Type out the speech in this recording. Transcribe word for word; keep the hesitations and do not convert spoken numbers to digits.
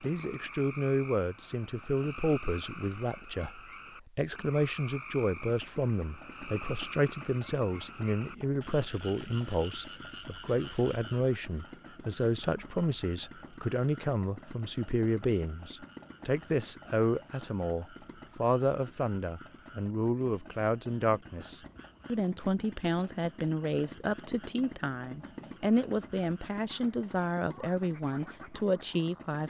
These extraordinary words seemed to fill the paupers with rapture. Exclamations of joy burst from them. They prostrated themselves in an irrepressible impulse of grateful admiration, as though such promises could only come from superior beings. "Take this, O Atam or, father of thunder and ruler of clouds and darkness." one hundred twenty pounds had been raised up to tea time, and it was the impassioned desire of everyone to achieve five